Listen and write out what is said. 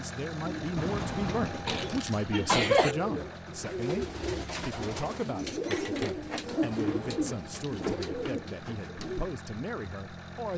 there might be more to be learned, which might be of service to John. Secondly, people will talk about it with the cousin, and will invent some story to the effect that he had proposed to marry her, or